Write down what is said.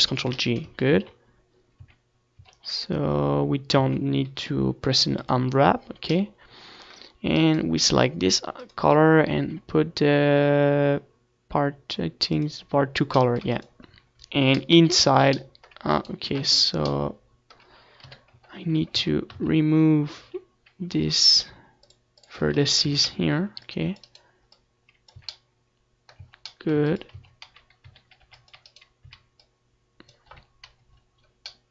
Control G. Good. So we don't need to press an unwrap. Okay. And we select this color and put the part, I think it's part 2 color. Yeah. And inside, okay, so I need to remove this vertices here. Okay. Good.